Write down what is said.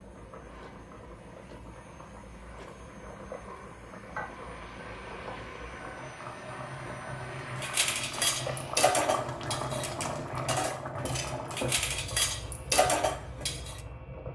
(no speech)